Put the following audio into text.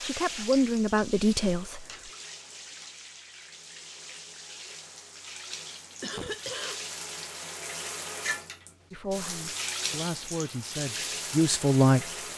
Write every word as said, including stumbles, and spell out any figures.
She kept wondering about the details. Beforehand. The last words he said, useful life.